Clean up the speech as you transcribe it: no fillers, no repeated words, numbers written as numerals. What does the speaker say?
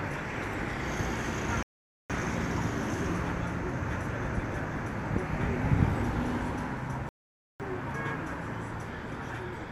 (no speech)